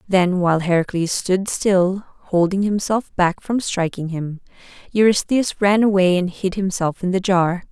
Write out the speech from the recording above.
Then, while Heracles stood still, holding himself back from striking him, Eurystheus ran away and hid himself in the jar.